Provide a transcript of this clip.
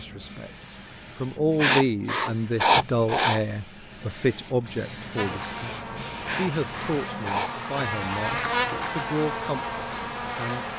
respect. From all these and this dull air, a fit object for this cup, she hath taught me by her net to draw comfort and